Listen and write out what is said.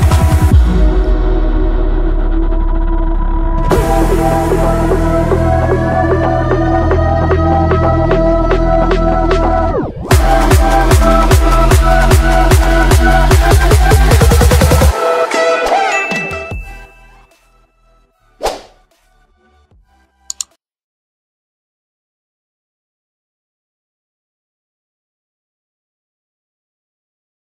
(no speech)